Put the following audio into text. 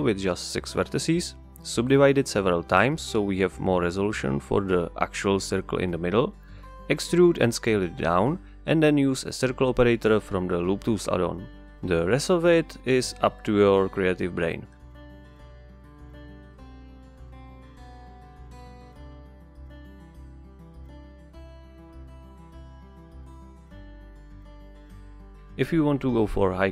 with just 6 vertices, subdivided several times so we have more resolution for the actual circle in the middle, extrude and scale it down, and then use a circle operator from the Loop Tools add-on. The rest of it is up to your creative brain. If you want to go for high